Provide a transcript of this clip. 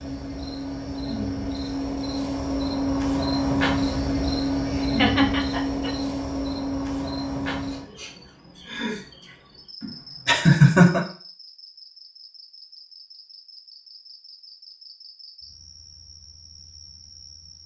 (no speech)